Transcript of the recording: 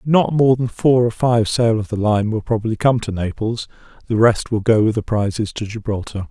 Not more than 4 or 5 sail of the line will probably come to Naples. The rest will go with the prizes to Gibraltar.